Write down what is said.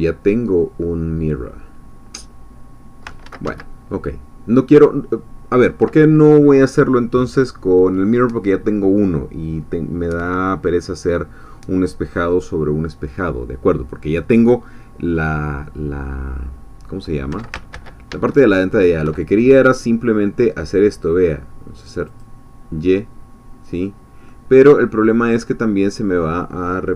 Ya tengo un mirror. Bueno, ok. No quiero... A ver, ¿por qué no voy a hacerlo entonces con el mirror? Porque ya tengo uno y me da pereza hacer un espejado sobre un espejado, ¿de acuerdo? Porque ya tengo ¿cómo se llama? La parte de la dentadura. Lo que quería era simplemente hacer esto, vea. Vamos a hacer Y, ¿sí? Pero el problema es que también se me va a